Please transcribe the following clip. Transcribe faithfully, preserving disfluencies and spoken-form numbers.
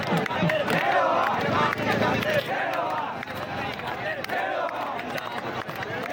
(no speech)